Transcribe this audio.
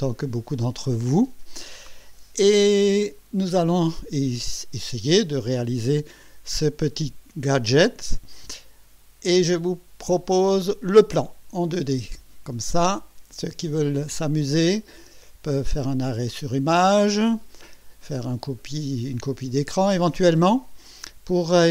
tant que beaucoup d'entre vous. Et nous allons essayer de réaliser ce petit gadget. Et je vous propose le plan en 2D. Comme ça, ceux qui veulent s'amuser peuvent faire un arrêt sur image, faire une copie d'écran éventuellement, pour